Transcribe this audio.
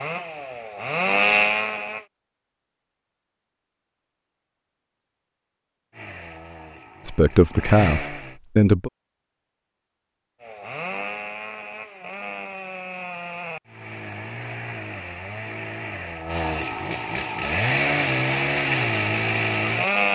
aspect of the calf and above.